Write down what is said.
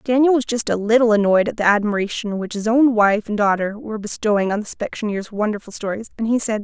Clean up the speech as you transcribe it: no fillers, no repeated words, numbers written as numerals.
Daniel was just a little annoyed at the admiration which his own wife and daughter were bestowing on the Specksioneer's wonderful stories, and he said,